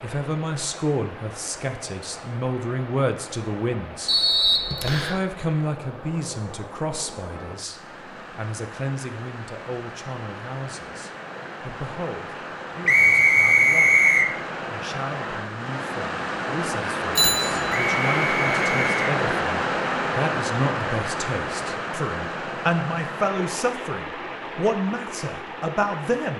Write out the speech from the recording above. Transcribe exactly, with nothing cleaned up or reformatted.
If ever my scorn hath scattered mouldering words to the winds, and if I have come like a besom to cross spiders, and as a cleansing wind to old charnel houses, but behold, here is a cloud of light, and shower upon the new form, all satisfaction, which no quarter taste ever found. That is not the best taste. Suffering, and my fellow suffering, what matter about them?